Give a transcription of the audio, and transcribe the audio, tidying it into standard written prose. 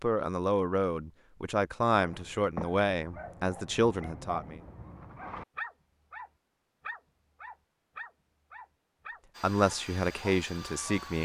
upper and the lower road, which I climbed to shorten the way, as the children had taught me. Unless she had occasion to seek me